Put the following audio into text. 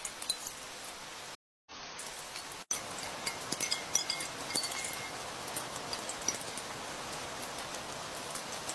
(no speech)